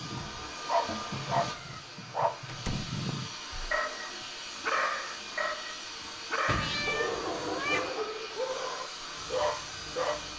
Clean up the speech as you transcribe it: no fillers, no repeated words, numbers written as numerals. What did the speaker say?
(no speech)